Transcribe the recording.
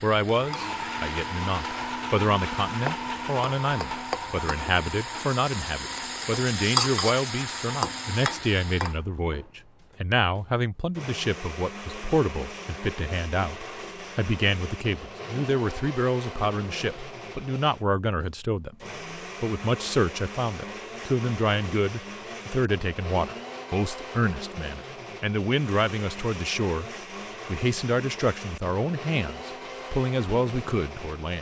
Where I was, I yet knew not, whether on the continent or on an island, whether inhabited or not inhabited, whether in danger of wild beasts or not. The next day I made another voyage, and now, having plundered the ship of what was portable and fit to hand out, I began with the cables. I knew there were 3 barrels of powder in the ship, but knew not where our gunner had stowed them. But with much search I found them, 2 of them dry and good, the 3rd had taken water. Most earnest manner, and the wind driving us toward the shore, we hastened our destruction with our own hands, pulling as well as we could toward land.